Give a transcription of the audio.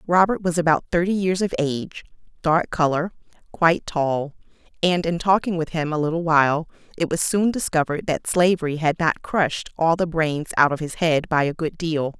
Robert was about 30 years of age, dark color, quite tall, and in talking with him a little while, it was soon discovered that slavery had not crushed all the brains out of his head by a good deal.